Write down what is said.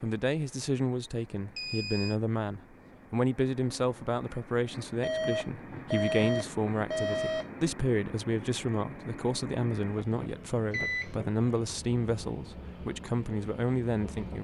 From the day his decision was taken, he had been another man, and when he busied himself about the preparations for the expedition, he regained his former activity. This period, as we have just remarked, the course of the Amazon was not yet furrowed by the numberless steam vessels, which companies were only then thinking of